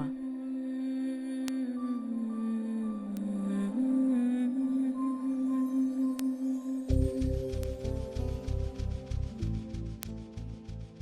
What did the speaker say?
(no speech)